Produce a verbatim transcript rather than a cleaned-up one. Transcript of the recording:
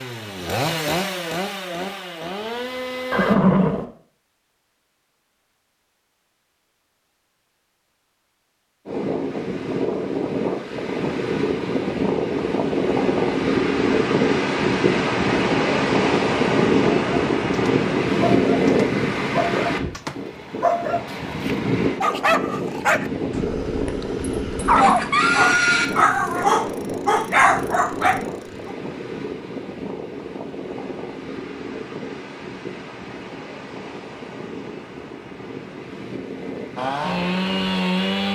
Ah.